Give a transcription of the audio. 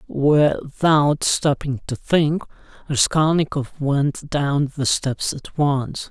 Without stopping to think, Raskolnikov went down the steps at once.